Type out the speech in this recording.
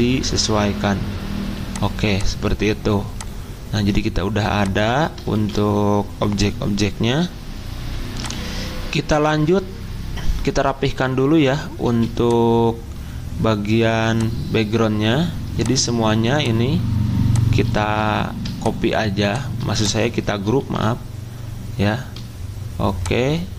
disesuaikan. Oke, seperti itu. Nah, jadi kita udah ada untuk objek-objeknya. Kita lanjut, kita rapihkan dulu ya untuk bagian backgroundnya. Jadi semuanya ini kita copy aja, maksud saya kita grup, maaf ya. Oke,